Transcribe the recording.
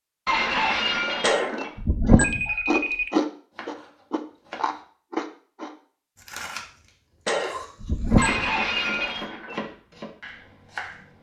(no speech)